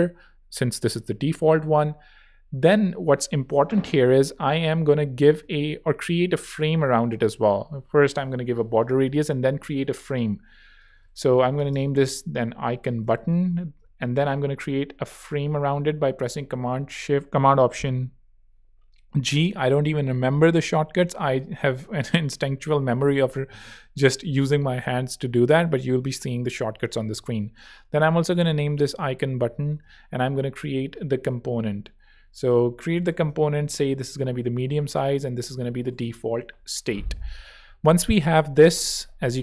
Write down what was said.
since this is the default one. Then what's important here is I am going to give create a frame around it as well. First, I'm going to give a border radius and then create a frame. So I'm going to name this then icon button, and then I'm going to create a frame around it by pressing Command Option G. I don't even remember the shortcuts. I have an instinctual memory of just using my hands to do that, but you'll be seeing the shortcuts on the screen. Then I'm also going to name this icon button, and I'm going to create the component. So create the component, say this is going to be the medium size and this is going to be the default state. Once we have this, as you